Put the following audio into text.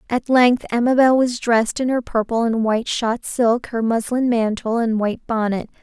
At length Amabel was dressed in her purple and white shot silk, her muslin mantle and white bonnet,